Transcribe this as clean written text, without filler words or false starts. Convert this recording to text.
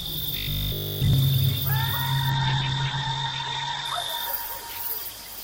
(no speech)